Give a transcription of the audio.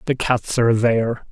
The cats are there.